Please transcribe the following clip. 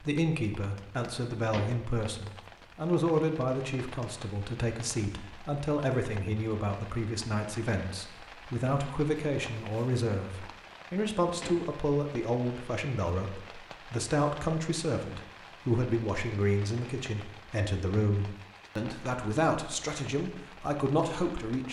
The innkeeper answered the bell in person, and was ordered by the chief constable to take a seat and tell everything he knew about the previous night's events, without equivocation or reserve. In response to a pull at the old-fashioned bell rope, the stout country servant, who had been washing greens in the kitchen, entered the room, and that without stratagem I could not hope to reach